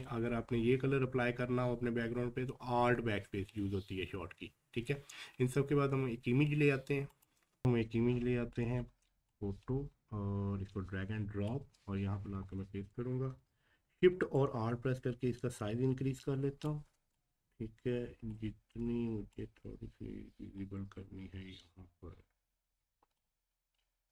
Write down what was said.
अगर आपने ये कलर अप्लाई करना हो अपने बैकग्राउंड पे तो आल्ट बैकस्पेस यूज़ होती है शॉर्ट की, ठीक है। इन सब के बाद हम एक इमेज ले आते हैं, फोटो, और इसको ड्रैग एंड ड्रॉप और यहाँ पर ला कर मैं पेस्ट करूँगा। शिफ्ट और आर प्रेस करके इसका साइज़ इंक्रीज कर लेता हूँ, ठीक है। जितनी मुझे थोड़ी सी विजिबल करनी है यहाँ पर,